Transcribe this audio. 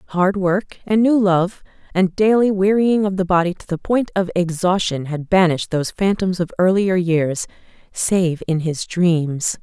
Hard work and new love and daily wearying of the body to the point of exhaustion had banished those phantoms of earlier years, save in his dreams.